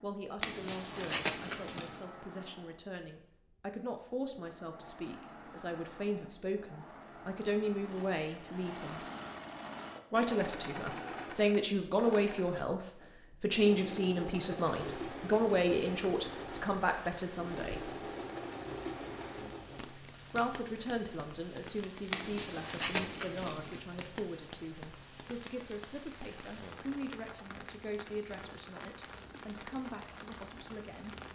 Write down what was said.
While he uttered the last word, I felt my self-possession returning. I could not force myself to speak, as I would fain have spoken. I could only move away to leave him. Write a letter to her, saying that you have gone away for your health, for change of scene and peace of mind. Gone away, in short, to come back better some day. Ralph had returned to London as soon as he received the letter from Mr. Bernard, which I had forwarded to him. It was to give her a slip of paper, coolly directing her to go to the address written on it, and to come back to the hospital again,